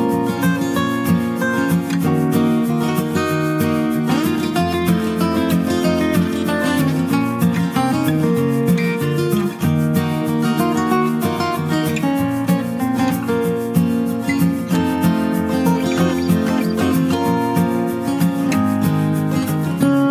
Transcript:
(no speech)